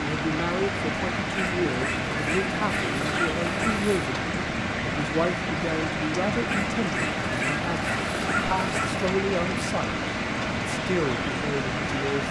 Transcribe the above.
I've been married for 22 years and lived happily until about 2 years ago. His wife began to be rather intemperate and active, passed slowly out of sight, still beholding tears